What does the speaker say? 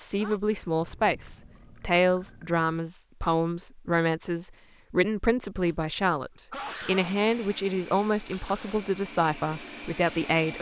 inconceivably small space. Tales, dramas, poems, romances, written principally by Charlotte, in a hand which it is almost impossible to decipher without the aid